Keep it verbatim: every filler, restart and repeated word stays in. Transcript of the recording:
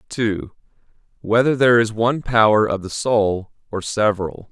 two. Whether there is one power of the soul or several.